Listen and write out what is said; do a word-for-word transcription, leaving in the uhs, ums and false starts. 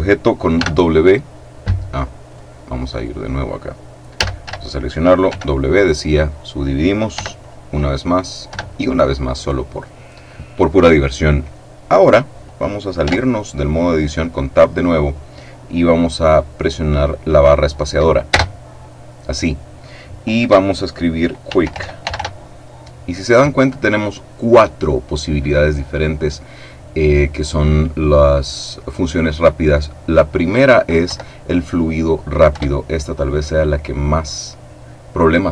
objeto con W. Ah, vamos a ir de nuevo acá. Vamos a seleccionarlo. W decía subdividimos una vez más y una vez más, solo por, por pura diversión. Ahora vamos a salirnos del modo de edición con Tab de nuevo y vamos a presionar la barra espaciadora. Así. Y vamos a escribir Quick. Y si se dan cuenta, tenemos cuatro posibilidades diferentes eh, que son las funciones rápidas. La primera es el fluido rápido. Esta tal vez sea la que más problemas